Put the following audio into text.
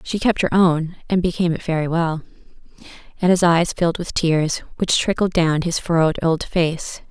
She kept her own, and became it very well. And his eyes filled with tears, which trickled down his furrowed old face,